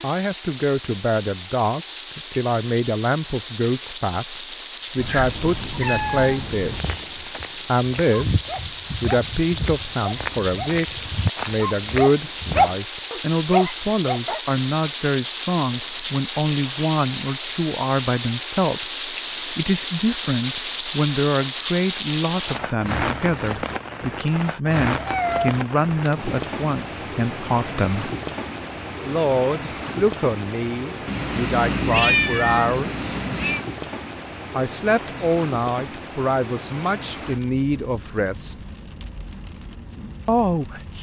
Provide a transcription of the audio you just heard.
I had to go to bed at dusk till I made a lamp of goat's fat, which I put in a clay dish, and this, with a piece of hemp for a wick, made a good light. And although swallows are not very strong when only one or two are by themselves, it is different when there are a great lot of them together. The king's men came running up at once and caught them. "Lord, look on me! Did I cry for hours? I slept all night, for I was much in need of rest." "Oh,